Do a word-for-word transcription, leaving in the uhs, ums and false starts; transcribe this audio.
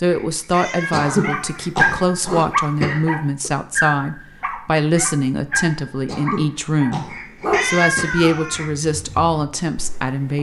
though it was thought advisable to keep a close watch on their movements outside by listening attentively in each room, so as to be able to resist all attempts at invasion.